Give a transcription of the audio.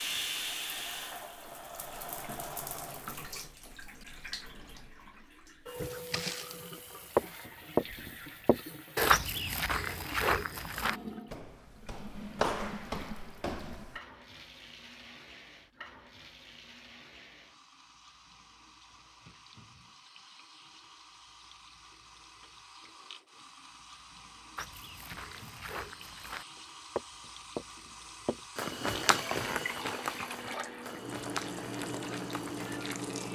(no speech)